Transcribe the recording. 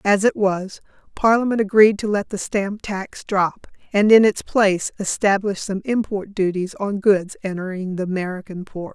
As it was, Parliament agreed to let the stamp tax drop, and in its place established some import duties on goods entering the American port.